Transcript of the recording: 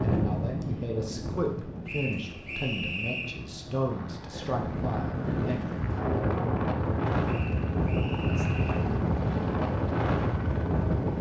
Now then he gave a squib, furnished with tinder, matches, stones to strike fire, and left them.